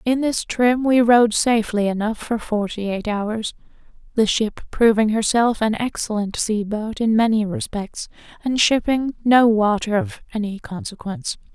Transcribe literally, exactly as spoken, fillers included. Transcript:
In this trim we rode safely enough for forty-eight hours, the ship proving herself an excellent sea-boat in many respects, and shipping no water of any consequence.